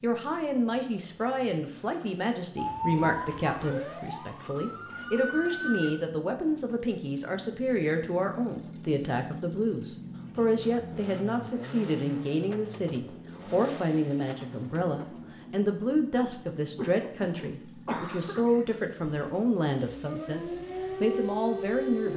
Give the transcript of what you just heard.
"Your High and Mighty Spry and Flighty Majesty," remarked the captain, respectfully, "it occurs to me that the weapons of the Pinkies are superior to our own, the attack of the Blues, for as yet they had not succeeded in gaining the City or finding the Magic Umbrella, and the blue dusk of this dread country, which was so different from their own land of sunsets, made them all very nervous.